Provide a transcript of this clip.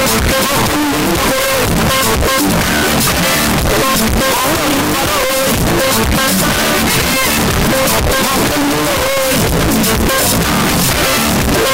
(no speech)